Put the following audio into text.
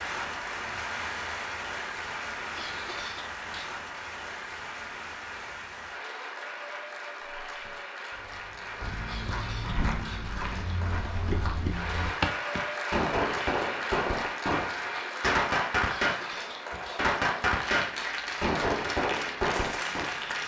(no speech)